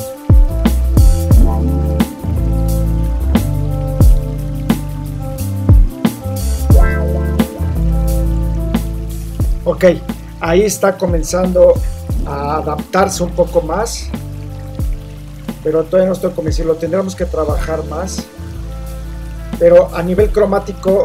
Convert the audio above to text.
Ok, ahí está comenzando a adaptarse un poco más, pero todavía no estoy convencido, lo tendremos que trabajar más. Pero a nivel cromático